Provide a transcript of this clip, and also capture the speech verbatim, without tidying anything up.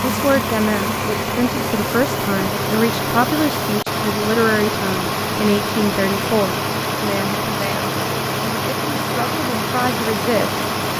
This word gamin was printed for the first time and reached popular speech as a literary term in eighteen thirty-four. Man with a veil. If he struggled and tried to resist,